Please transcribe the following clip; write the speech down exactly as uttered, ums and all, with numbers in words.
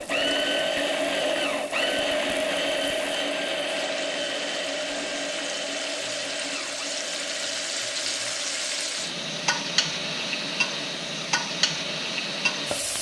(no speech)